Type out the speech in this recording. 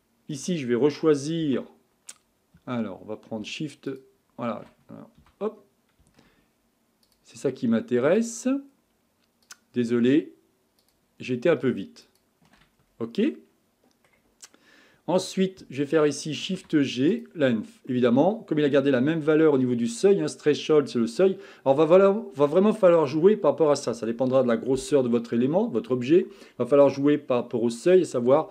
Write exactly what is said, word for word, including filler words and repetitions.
Ici, je vais rechoisir. Alors, on va prendre Shift. Voilà. Alors, hop. C'est ça qui m'intéresse. Désolé, j'étais un peu vite. OK. Ensuite, je vais faire ici Shift G, length. Évidemment, comme il a gardé la même valeur au niveau du seuil, hein, threshold, c'est le seuil. Alors, va, va, va vraiment falloir jouer par rapport à ça. Ça dépendra de la grosseur de votre élément, de votre objet. Il va falloir jouer par rapport au seuil et savoir